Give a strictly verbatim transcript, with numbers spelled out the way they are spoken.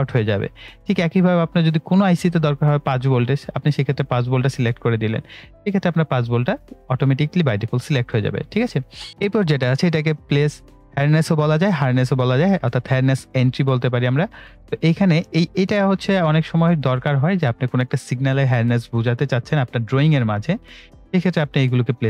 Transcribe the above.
Out হয়ে যাবে। ঠিক একইভাবে আপনার যদি কোনো আইসিতে দরকার হয় পাঁচ ভোল্টেজ, আপনি সেক্ষেত্রে পাঁচ ভোল্টটা সিলেক্ট করে দিলেন, সেক্ষেত্রে আপনার পাঁচ ভোল্টটা অটোমেটিকলি বাই ডিফল্ট সিলেক্ট হয়ে যাবে। ঠিক আছে, এরপর যেটা আছে এটাকে প্লেস হারনেসও বলা যায়, হারনেসও বলা যায়, অর্থাৎ হারনেস এন্ট্রি বলতে পারি আমরা। তো এইখানে এই এটা হচ্ছে অনেক সময় দরকার হয় যে আপনি কোনো একটা সিগন্যালের হারনেস বোঝাতে চাচ্ছেন আপনার ড্রয়িং এর মাঝে, সেক্ষেত্রে আপনি এইগুলোকে প্লেস